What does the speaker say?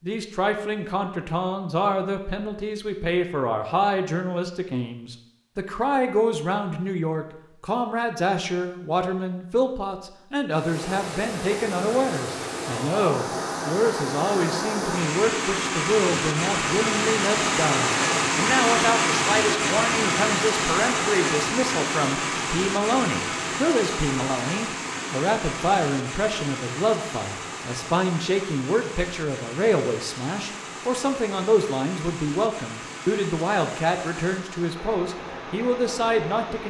These trifling contretemps are the penalties we pay for our high journalistic aims. The cry goes round New York, Comrades Asher, Waterman, Philpotts, and others have been taken unawares. I know, yours has always seemed to me work which the world will not willingly let down. And now without the slightest warning comes this peremptory dismissal from P. Maloney. Who is P. Maloney? A rapid-fire impression of a glove fight, a spine-shaking word picture of a railway smash, or something on those lines would be welcome. Suited the Wildcat returns to his post, he will decide not to